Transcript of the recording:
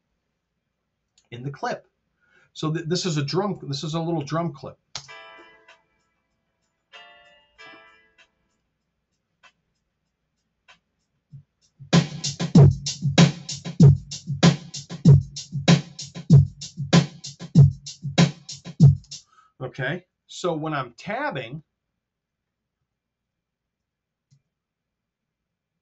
in the clip. So this is a drum. This is a little drum clip. Okay, so when I'm tabbing,